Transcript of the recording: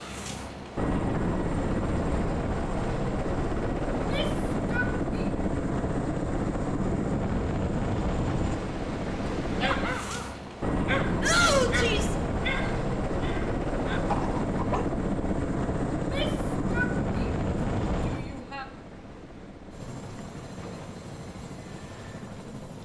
(no speech)